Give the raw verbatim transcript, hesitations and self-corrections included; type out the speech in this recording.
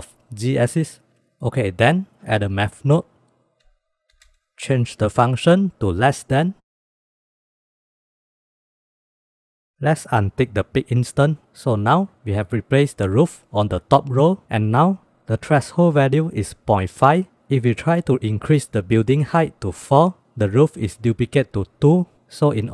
z-axis. Okay, then add a math node. Change the function to less than. Let's untick the peak instant. So now we have replaced the roof on the top row, and now the threshold value is zero point five. If we try to increase the building height to four, the roof is duplicate to two. So in